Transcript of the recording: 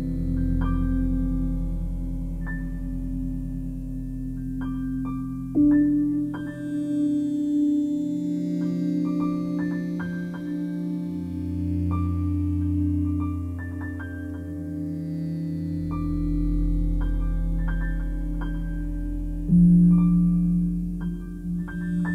(no speech)